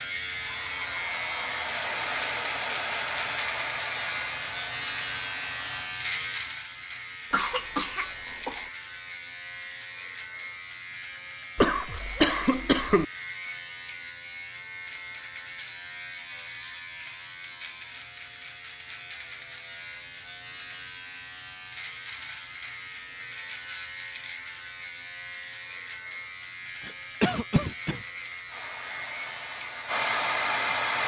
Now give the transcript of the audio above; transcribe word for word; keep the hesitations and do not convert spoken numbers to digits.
(no speech)